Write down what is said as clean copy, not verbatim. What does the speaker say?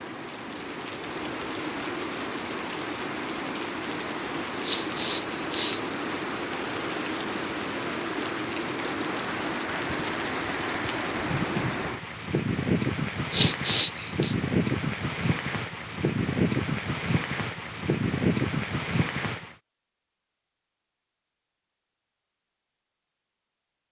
(no speech)